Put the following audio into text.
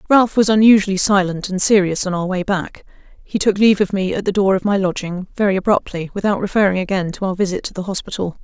Ralph was unusually silent and serious on our way back. He took leave of me at the door of my lodging, very abruptly, without referring again to our visit to the hospital.